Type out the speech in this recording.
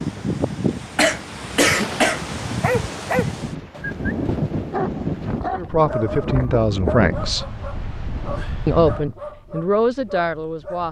A profit of 15,000 francs. Open, and Rosa Dartle was walking.